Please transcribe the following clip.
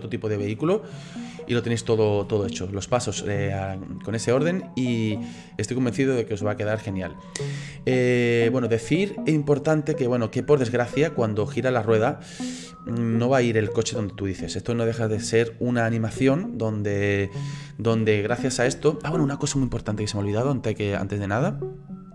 otro tipo de vehículo y lo tenéis todo hecho, los pasos con ese orden, y estoy convencido de que os va a quedar genial. Bueno, decir importante que, bueno, que por desgracia cuando gira la rueda no va a ir el coche donde tú dices. Esto no deja de ser una animación donde gracias a esto... Ah, bueno, una cosa muy importante que se me ha olvidado antes de nada.